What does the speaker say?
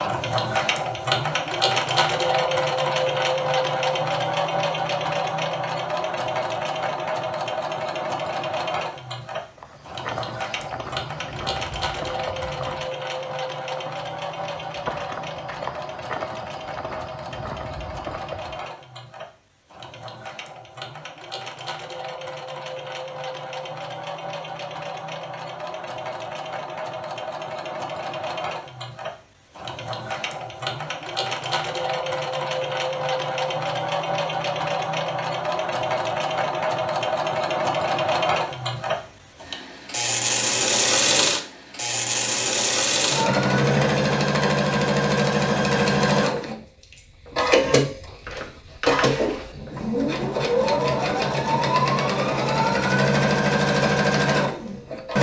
(no speech)